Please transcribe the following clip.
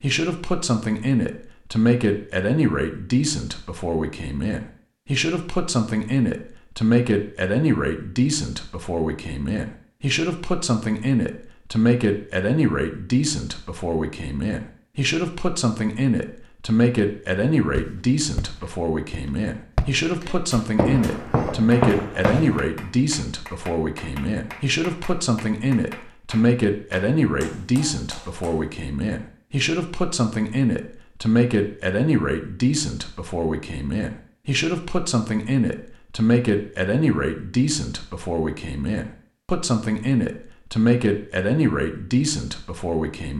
He should have put something in it to make it, at any rate, decent before we came in. He should have put something in it to make it, at any rate, decent before we came in. He should have put something in it to make it, at any rate, decent before we came in. He should have put something in it to make it, at any rate, decent before we came in. He should have put something in it to make it, at any rate, decent before we came in. He should have put something in it to make it, at any rate, decent before we came in. He should have put something in it to make it, at any rate, decent before we came in. He should have put something in it to make it, at any rate, decent before we came in. Put something in it to make it, at any rate, decent before we came in.